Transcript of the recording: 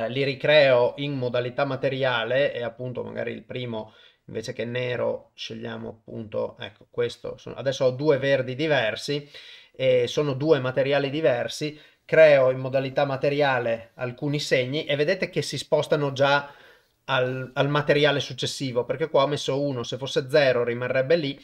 li ricreo in modalità materiale e appunto magari il primo invece che nero scegliamo appunto, ecco questo, adesso ho 2 verdi diversi e sono 2 materiali diversi, creo in modalità materiale alcuni segni e vedete che si spostano già al materiale successivo, perché qua ho messo 1, se fosse 0 rimarrebbe lì,